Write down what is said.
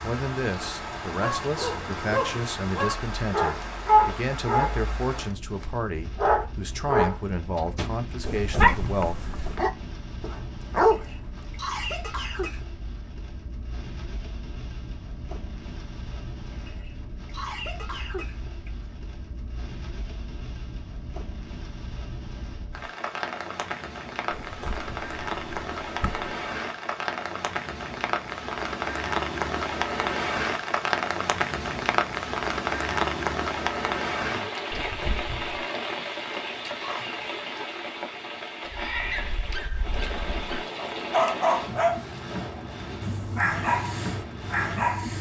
More than this, the restless, the factious, and the discontented began to link their fortunes to a party whose triumph would involve confiscation of the wealth